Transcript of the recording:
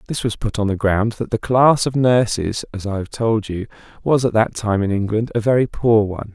This was put on the ground that the class of nurses, as I have told you, was at that time in England a very poor one.